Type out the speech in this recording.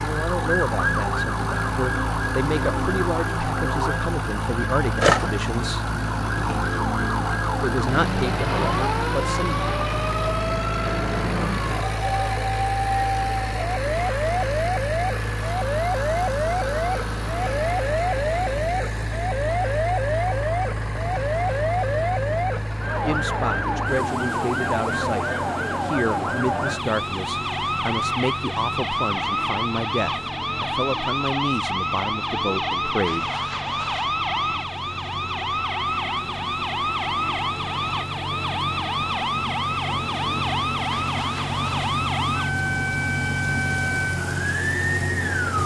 I don't know about that, Sergeant. They make up pretty large packages of pemmican for the Arctic expeditions. It was not cake, however, but some... dim spot which gradually faded out of sight. Here, amid this darkness, I must make the awful plunge and find my death. I fell upon my knees in the bottom of the boat and prayed.